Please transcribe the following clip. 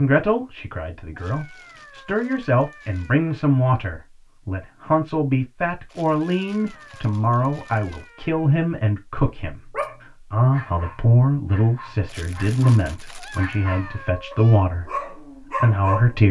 "Gretel," she cried to the girl, "stir yourself and bring some water. Let Hansel be fat or lean, tomorrow I will kill him and cook him." Ah, how the poor little sister did lament when she had to fetch the water, and how her tears